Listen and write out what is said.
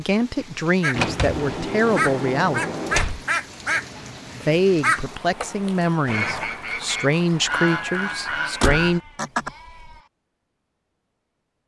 Gigantic dreams that were terrible reality. Vague, perplexing memories. Strange creatures, strange...